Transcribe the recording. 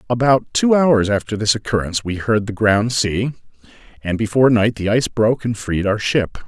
About 2 hours after this occurrence, we heard the ground sea, and before night the ice broke and freed our ship.